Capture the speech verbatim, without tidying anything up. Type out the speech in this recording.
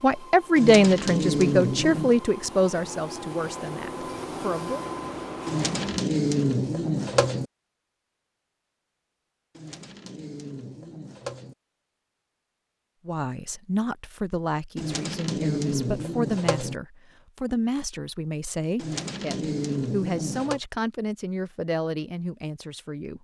Why, every day in the trenches we go cheerfully to expose ourselves to worse than that. For a book. Wise, not for the lackeys, resumed Aramis, but for the master. For the masters, we may say, Ed, who has so much confidence in your fidelity and who answers for you.